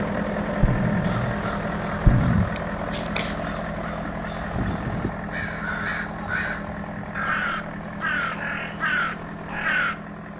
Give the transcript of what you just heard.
(no speech)